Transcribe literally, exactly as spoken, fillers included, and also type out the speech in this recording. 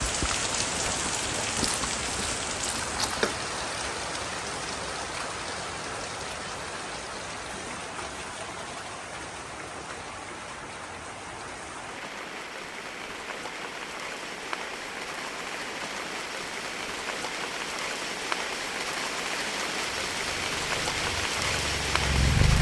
(no speech)